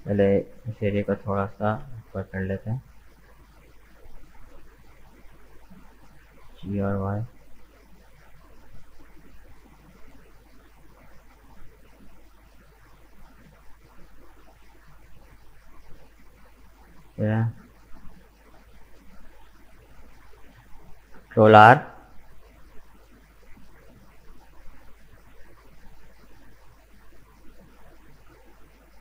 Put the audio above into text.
पहले इस एरिया को थोड़ा सा ऊपर कर लेते हैं, G और Y। Ctrl R,